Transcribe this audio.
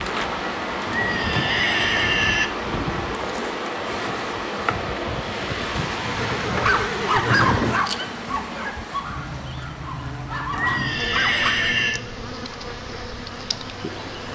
(no speech)